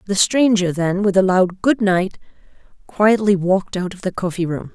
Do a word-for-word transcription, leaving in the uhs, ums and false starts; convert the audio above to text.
The stranger then, with a loud good night, quietly walked out of the coffee room.